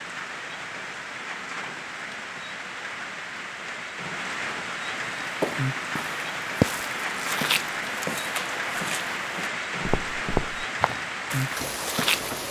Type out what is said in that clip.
(no speech)